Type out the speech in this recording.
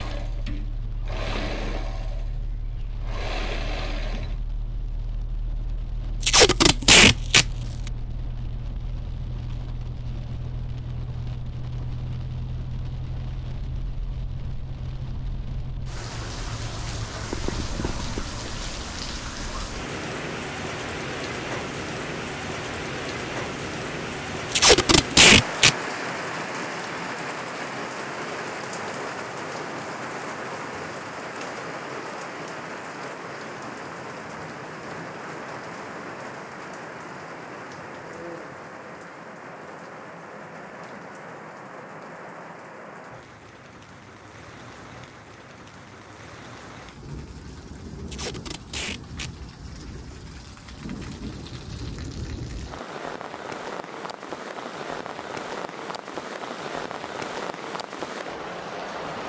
(no speech)